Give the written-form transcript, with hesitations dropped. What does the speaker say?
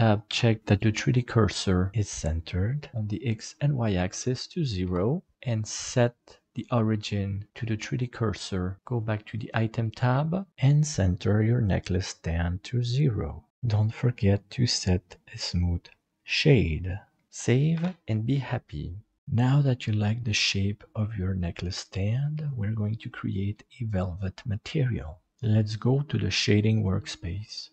tab, check that your 3D cursor is centered on the X and Y axis to 0 and set the origin to the 3D cursor. Go back to the item tab and center your necklace stand to 0. Don't forget to set a smooth shade. Save and be happy. Now that you like the shape of your necklace stand, we're going to create a velvet material. Let's go to the shading workspace.